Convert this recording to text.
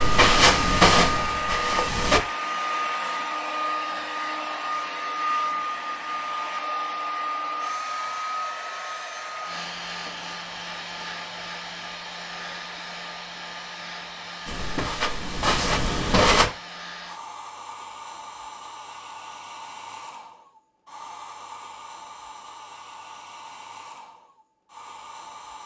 (no speech)